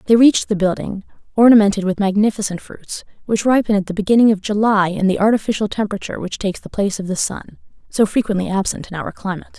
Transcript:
They reached the building, ornamented with magnificent fruits, which ripen at the beginning of July in the artificial temperature which takes the place of the sun, so frequently absent in our climate.